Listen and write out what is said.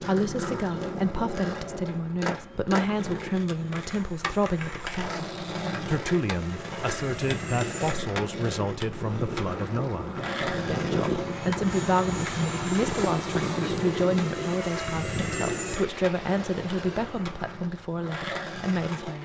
I lit a cigar and puffed at it to steady my nerves, but my hands were trembling and my temples throbbing with excitement. Tertullian asserted that fossils resulted from the flood of Noah. Begged Jock, and simply bargained with him that if he missed the last train, he should rejoin him at Halliday's private hotel, to which Trevor answered that he would be back on the platform before 11, and made his way out.